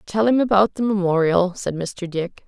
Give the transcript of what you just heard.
"Tell him about the memorial," said Mr. Dick.